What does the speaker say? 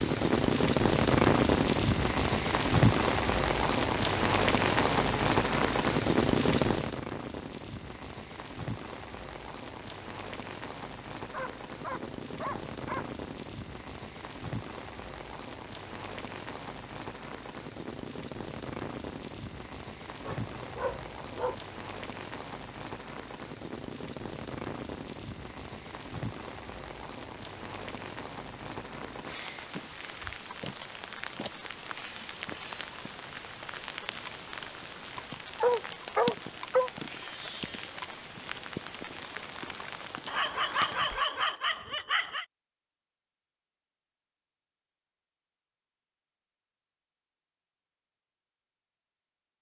(no speech)